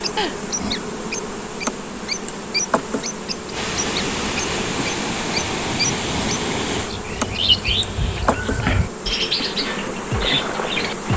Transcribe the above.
(no speech)